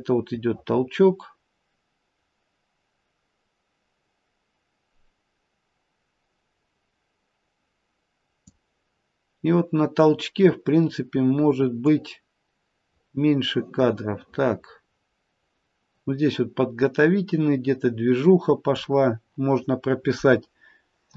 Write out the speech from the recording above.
Это вот идет толчок. И вот на толчке, в принципе, может быть меньше кадров. Так. Вот здесь вот подготовительный, где-то движуха пошла. Можно прописать